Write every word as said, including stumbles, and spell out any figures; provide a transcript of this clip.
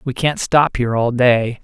We can't stop here all day.